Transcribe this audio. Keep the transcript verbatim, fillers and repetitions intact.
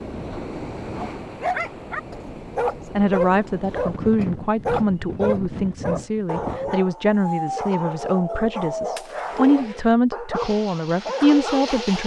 and had arrived at that conclusion quite common to all who think sincerely, that he was generally the slave of his own prejudices. When he determined to call on the Reverend, he himself had been